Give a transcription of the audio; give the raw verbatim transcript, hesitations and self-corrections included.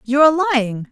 You're lying.